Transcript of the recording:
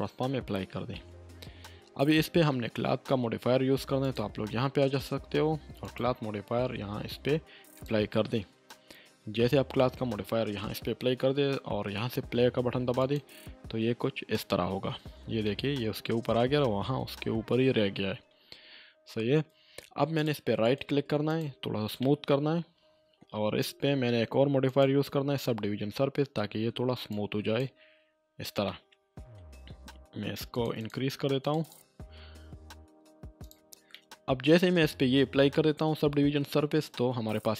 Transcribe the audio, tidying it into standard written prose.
प्रोस्पा में अप्लाई कर दें। अभी इस पे हमने क्लाथ का मॉडिफायर यूज़ करना है, तो आप लोग यहाँ पे आ जा सकते हो और क्लाथ मॉडिफायर यहाँ इस पे अप्लाई कर दें। जैसे आप क्लाथ का मॉडिफायर यहाँ इस पे अप्लाई कर दें और यहाँ से प्ले का बटन दबा दें तो ये कुछ इस तरह होगा। ये देखिए ये उसके ऊपर आ गया और वहाँ उसके ऊपर ही रह गया है। सही है। अब मैंने इस पर राइट क्लिक करना है, थोड़ा सा स्मूथ करना है और इस पर मैंने एक और मॉडिफायर यूज़ करना है सब डिवीज़न सरफेस, ताकि ये थोड़ा स्मूथ हो जाए। इस तरह मैं इसको इंक्रीज़ कर देता हूँ। अब जैसे ही मैं इस पर ये अप्लाई कर देता हूँ सब डिवीज़न सरफेस, तो हमारे पास